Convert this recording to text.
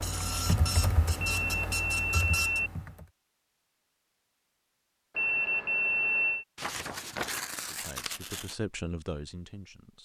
With the perception of those intentions.